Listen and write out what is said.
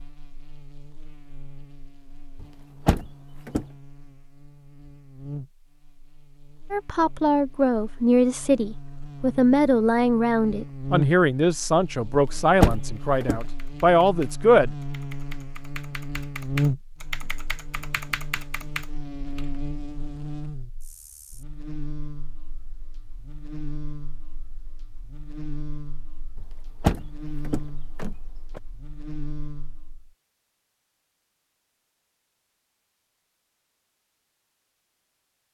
Poplar grove near the city, with a meadow lying round it. On hearing this, Sancho broke silence and cried out, "By all that's good!"